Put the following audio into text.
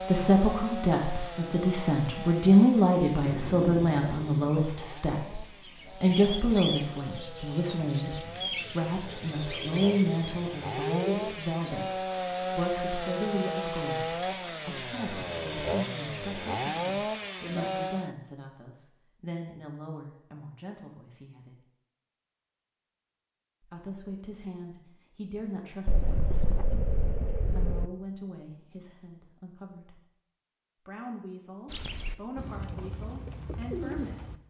The sepulchral depths of the descent were dimly lighted by a silver lamp on the lowest step, and just below this lamp there was laid, wrapped in a flowing mantle of violet velvet, worked with fleur-de-lis of gold, a casket containing a trusty friend. "It must be done," said Athos. Then, in a lower and more gentle voice, he added. Athos waved his hand. He dared not trust himself to speak, and Raoul went away, his head uncovered. Brown weasel, Bonaparte weasel, and vermin,